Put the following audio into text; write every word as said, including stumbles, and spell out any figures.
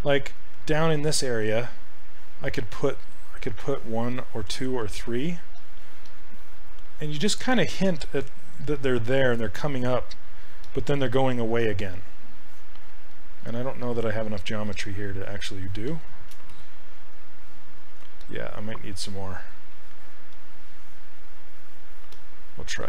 like down in this area, I could put I could put one or two or three, and you just kind of hint at that they're there and they're coming up, but then they're going away again. And I don't know that I have enough geometry here to actually do. Yeah, I might need some more. We'll try